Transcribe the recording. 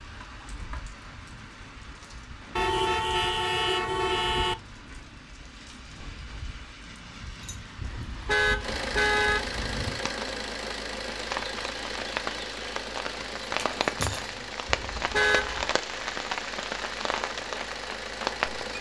(no speech)